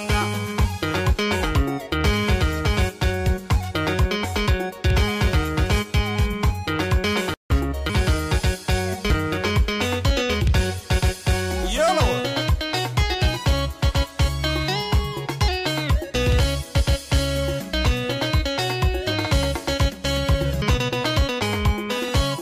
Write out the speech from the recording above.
(no speech)